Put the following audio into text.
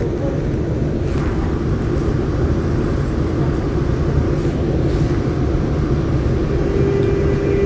(no speech)